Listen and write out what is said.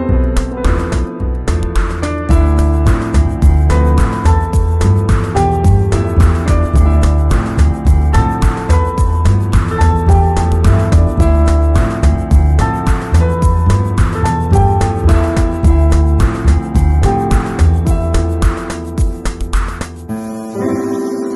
(no speech)